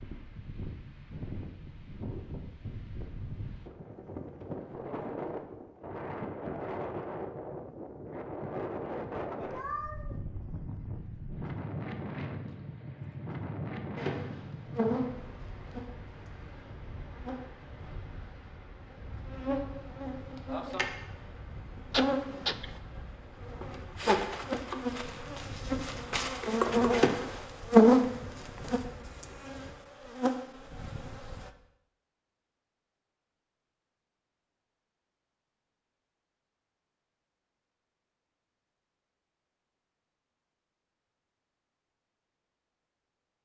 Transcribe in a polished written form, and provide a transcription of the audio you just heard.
(no speech)